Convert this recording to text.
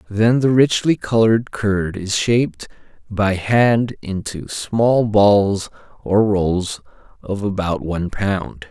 Then the richly colored curd is shaped by hand into small balls or rolls of about 1 pound.